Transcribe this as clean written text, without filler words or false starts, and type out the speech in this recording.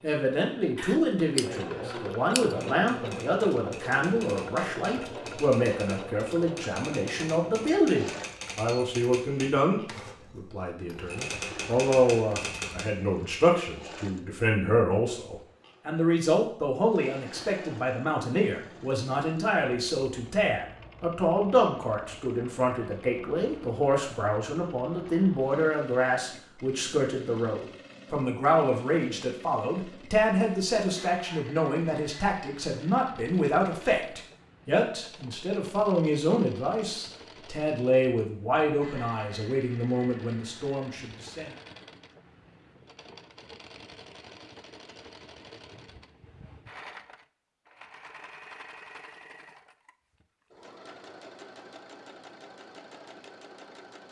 Evidently, two individuals, the one with a lamp and the other with a candle or a rushlight, were making a careful examination of the building. I will see what can be done, replied the attorney, although I had no instructions to defend her also. And the result, though wholly unexpected by the mountaineer, was not entirely so to Tad. A tall dog-cart stood in front of the gateway, the horse browsing upon the thin border of grass which skirted the road. From the growl of rage that followed, Tad had the satisfaction of knowing that his tactics had not been without effect. Yet, instead of following his own advice, Tad lay with wide-open eyes awaiting the moment when the storm should descend.